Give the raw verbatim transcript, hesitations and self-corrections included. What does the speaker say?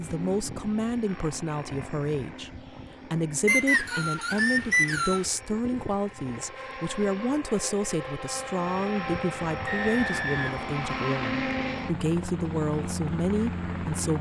the most commanding personality of her age, and exhibited in an eminent degree those sterling qualities which we are wont to associate with the strong, dignified, courageous women of ancient Rome, who gave to the world so many and so